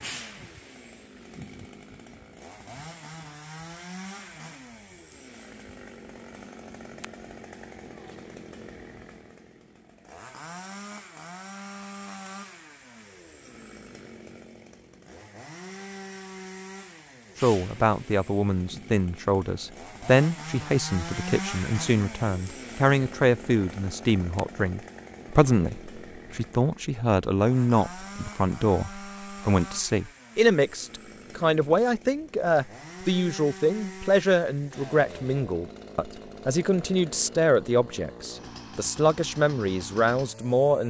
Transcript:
It's all about the other woman's thin shoulders. Then she hastened to the kitchen and soon returned, carrying a tray of food and a steaming hot drink. Presently, she thought she heard a low knock at the front door and went to see. In a mixed kind of way, I think. The usual thing, pleasure and regret mingled. But as he continued to stare at the objects, the sluggish memories roused more and